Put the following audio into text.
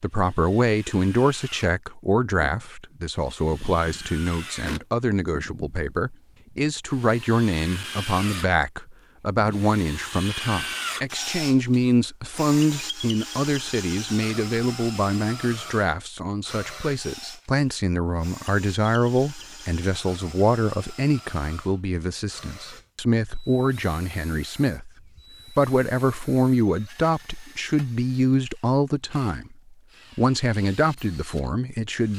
The proper way to endorse a check or draft, this also applies to notes and other negotiable paper, is to write your name upon the back, about 1 inch from the top. Exchange means funds in other cities made available by bankers' drafts on such places. Plants in the room are desirable, and vessels of water of any kind will be of assistance. Smith or John Henry Smith. But whatever form you adopt should be used all the time. Once having adopted the form, it should